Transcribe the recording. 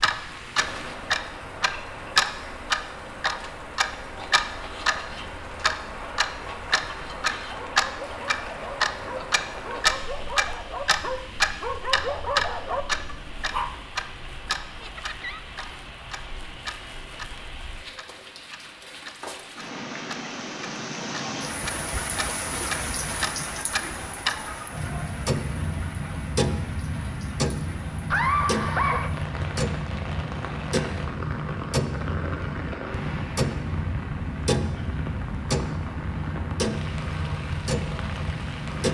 (no speech)